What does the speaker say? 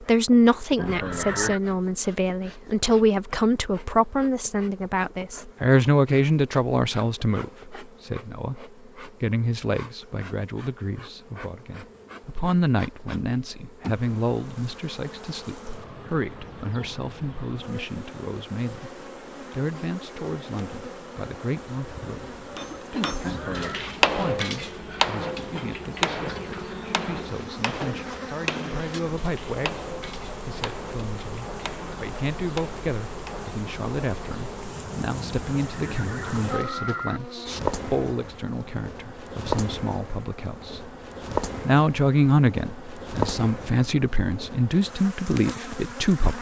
"There's nothing now," said Sir Norman severely, "until we have come to a proper understanding about this." "There's no occasion to trouble ourselves to move," said Noah, getting his legs by gradual degrees abroad again. Upon the night when Nancy, having lulled Mr. Sikes to sleep, hurried on her self-imposed mission to Rose Maylie, there advanced towards London by the Great North Road a Duke and Earl, upon whom it is expedient that this letter should bestow some attention. "Sorry to deprive you of a pipe, Wagg," he said clumsily, "but you can't do both together," leading Charlotte after him, and now stepping into the kennel to embrace at a glance the whole external character of some small public house. Now jogging on again, as some fancied appearance induced him to believe it too public.